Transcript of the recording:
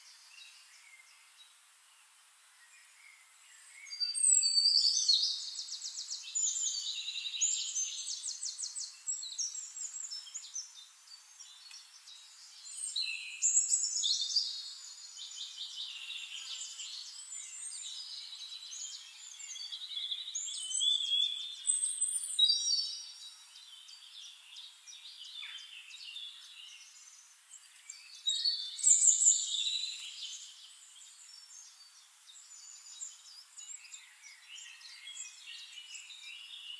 (no speech)